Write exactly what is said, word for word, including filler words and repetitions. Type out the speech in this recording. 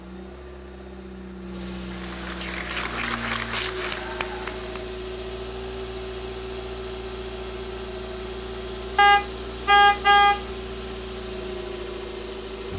(no speech)